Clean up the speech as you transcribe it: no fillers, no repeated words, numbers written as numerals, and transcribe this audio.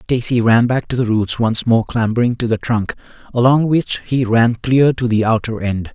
Stacy ran back to the roots once more, clambering to the trunk, along which he ran clear to the outer end.